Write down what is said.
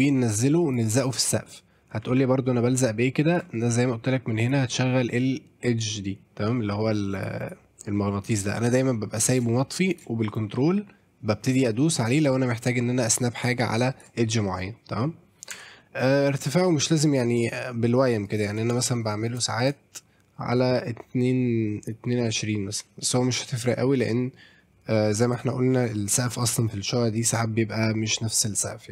وننزله ونلزقه في السقف. هتقول لي برضو انا بلزق بايه كده؟ زي ما قلت لك من هنا هتشغل الايدج دي، تمام، اللي هو المغناطيس ده. انا دايما ببقى سايبه مطفي وبالكنترول ببتدي ادوس عليه لو انا محتاج ان انا اسناب حاجه على ايدج معين، تمام. ارتفاعه مش لازم يعني بالوايم كده، يعني انا مثلا بعمله ساعات على 22 مثلا، بس هو مش هتفرق قوي لان زي ما احنا قلنا السقف اصلا في الشقه دي ساعات بيبقى مش نفس السقف.